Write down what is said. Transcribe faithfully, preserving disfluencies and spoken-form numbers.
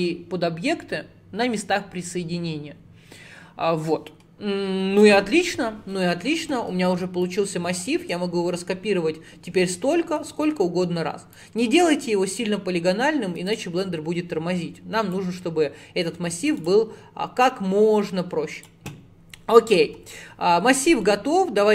и подобъекты на местах присоединения. Вот. Ну и отлично, ну и отлично, у меня уже получился массив, я могу его раскопировать теперь столько, сколько угодно раз. Не делайте его сильно полигональным, иначе Blender будет тормозить. Нам нужно, чтобы этот массив был как можно проще. Окей, массив готов, давайте